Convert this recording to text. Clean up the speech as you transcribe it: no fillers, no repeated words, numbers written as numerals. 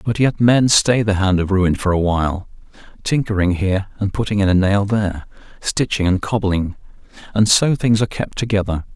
But yet men stay the hand of ruin for a while, tinkering here and putting in a nail there, stitching and cobbling, and so things are kept together.